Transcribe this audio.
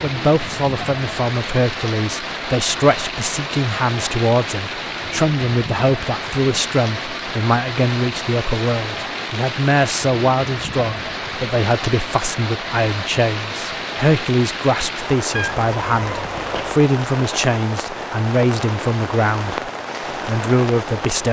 When both saw the friendly form of Hercules, they stretched beseeching hands towards him, trembling with the hope that through his strength they might again reach the upper world. He had mares so wild and strong that they had to be fastened with iron chains. Hercules grasped Theseus by the hand, freed him from his chains, and raised him from the ground. And ruler of the beastly